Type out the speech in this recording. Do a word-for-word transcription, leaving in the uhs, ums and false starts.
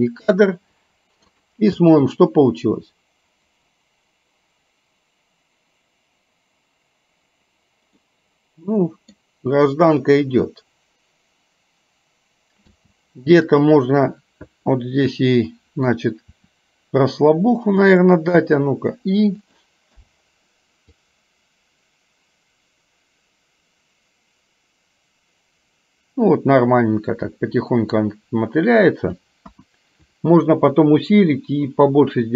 кадр. И смотрим, что получилось. Ну, гражданка идет. Где-то можно вот здесь и, значит, прослабуху, наверное, дать. А ну-ка. И ну, вот нормальненько так потихоньку он мотыляется. Можно потом усилить и побольше сделать.